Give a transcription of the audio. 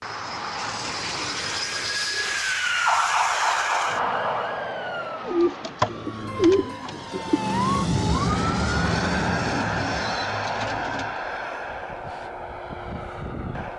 (no speech)